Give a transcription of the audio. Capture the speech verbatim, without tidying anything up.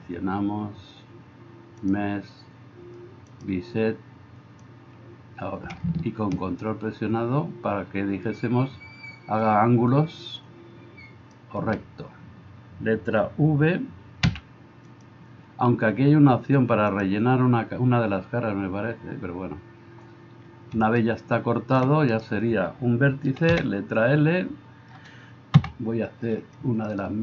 Llenamos mes Biset ahora y con control presionado para que dijésemos haga ángulos o recto. Letra V, aunque aquí hay una opción para rellenar una, una de las caras me parece, pero bueno, una vez ya está cortado ya sería un vértice. Letra L, voy a hacer una de las